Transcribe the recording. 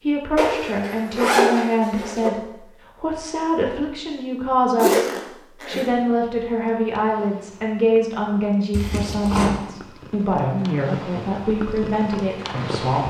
He approached her, and taking her hand, said, "What sad affliction do you cause us?" She then lifted her heavy eyelids, and gazed on Genji for some minutes. "By a miracle that we prevented it," from Swamp